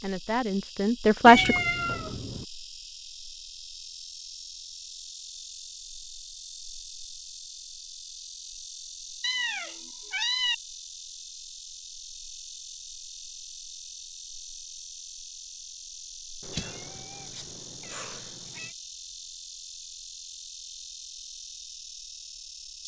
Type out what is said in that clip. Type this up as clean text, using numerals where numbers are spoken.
and at that instant there flashed a